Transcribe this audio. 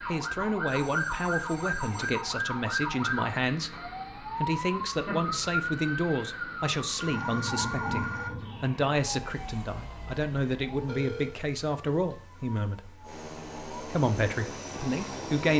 He has thrown away one powerful weapon to get such a message into my hands, and he thinks that once safe within doors I shall sleep unsuspecting, and die as Sir Crichton died. I don't know that it wouldn't be a big case after all," he murmured. "Come on, Petrie," who gave